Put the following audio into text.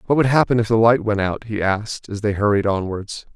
"What would happen if the light went out?" he asked as they hurried onwards.